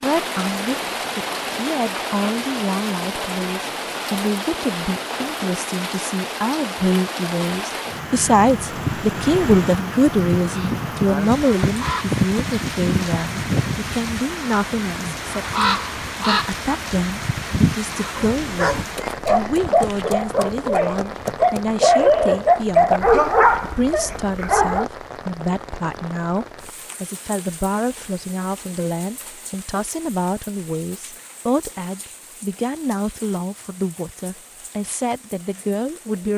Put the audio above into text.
What I wish if he had all the young light ways, and it would be interesting to see our great ways. Besides, the king would have good reason to memorialize if you betray them. You can do nothing else except then attack them. It is the goal. You will go against the little one, and I shall take the other. The prince thought himself in a bad plight now, as he felt the barrel floating out from the land and tossing about on the waves. Old Ed began now to long for the water, and said that the girl would be